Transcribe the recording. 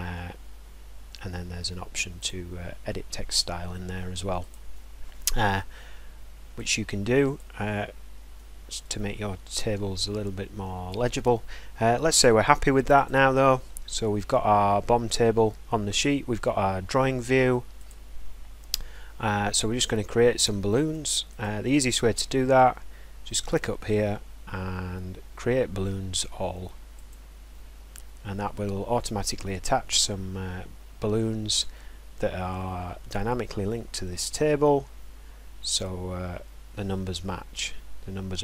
and then there's an option to edit text style in there as well, which you can do to make your tables a little bit more legible. Let's say we're happy with that now though. So we've got our BOM table on the sheet, we've got our drawing view, so we're just going to create some balloons. The easiest way to do that, just click up here and create balloons all, and that will automatically attach some balloons that are dynamically linked to this table, so the numbers match. The numbers